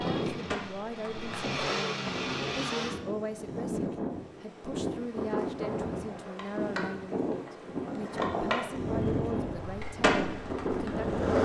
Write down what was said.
Wide open centre. This is always aggressive, had pushed through the arched entrance into a narrow lane and court, which, passing by the walls of the great tower, conducted